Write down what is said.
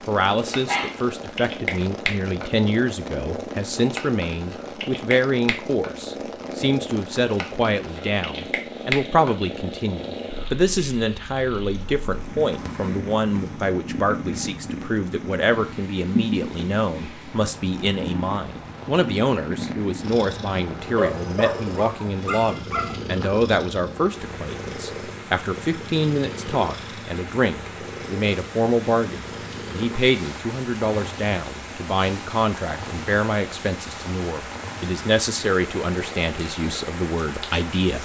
Paralysis that first affected me nearly 10 years ago has since remained, with varying course, seems to have settled quietly down, and will probably continue. But this is an entirely different point from the one by which Berkeley seeks to prove that whatever can be immediately known must be in a mind. One of the owners, who was north buying material, met me walking in the lobby, and though that was our first acquaintance, after 15 minutes' talk and a drink, we made a formal bargain, and he paid me $200 down to bind the contract and bear my expenses to New York. It is necessary to understand his use of the word idea.